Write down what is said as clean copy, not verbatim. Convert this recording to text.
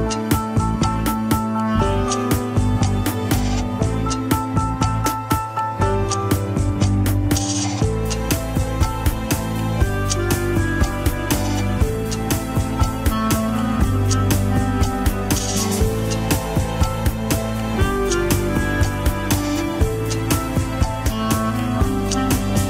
(no speech)